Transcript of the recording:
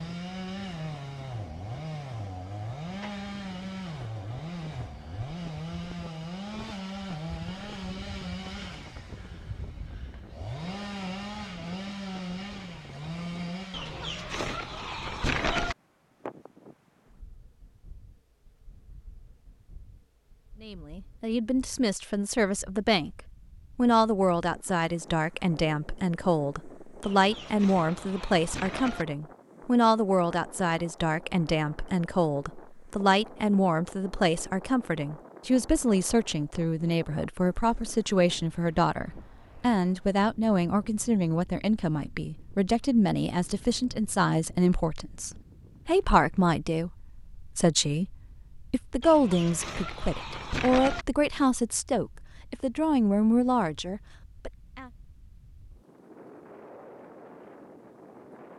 Namely, that he had been dismissed from the service of the bank. When all the world outside is dark and damp and cold, the light and warmth of the place are comforting. When all the world outside is dark and damp and cold, the light and warmth of the place are comforting. She was busily searching through the neighborhood for a proper situation for her daughter, and, without knowing or considering what their income might be, rejected many as deficient in size and importance. "Hay Park might do," said she, "if the Goldings could quit it, or the great house at Stoke, if the drawing-room were larger,